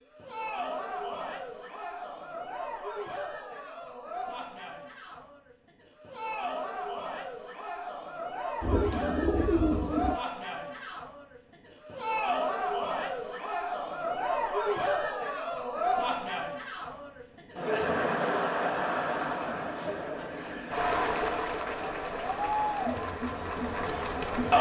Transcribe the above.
(no speech)